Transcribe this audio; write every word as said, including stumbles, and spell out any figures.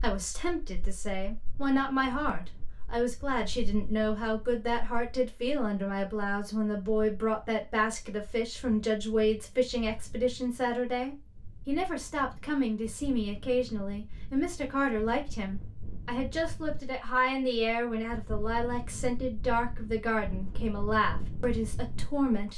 I was tempted to say, "Why not my heart?" I was glad she didn't know how good that heart did feel under my blouse when the boy brought that basket of fish from Judge Wade's fishing expedition Saturday. He never stopped coming to see me occasionally, and Mister Carter liked him. I had just lifted it high in the air when out of the lilac-scented dark of the garden came a laugh, for it is a torment